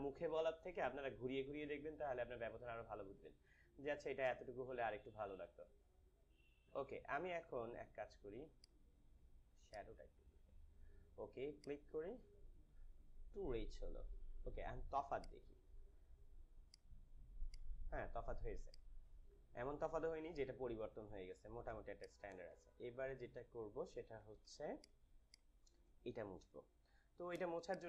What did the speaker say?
মুখে বলার থেকে আপনারা ঘুরিয়ে ঘুরিয়ে দেখবেন, তাহলে আপনার ব্যবধান আরো ভালো বুঝবেন যে আচ্ছা এটা এতটুকু হলে আরেকটু ভালো লাগতো। ওকে, আমি এখন এক কাজ করি, শ্যাডোটা একটু ওকে ক্লিক করি, টু রিচ হলো। ওকে, আমি তফাৎ দেখি, হ্যাঁ তফাৎ হয়েছে, এমন তফাৎ হয়নি যেটা পরিবর্তন হয়ে গেছে, মোটামুটি একটা স্ট্যান্ডার্ড আছে। এবারে যেটা করব সেটা হচ্ছে এটা মুছবো। তো এটা মোছার জন্য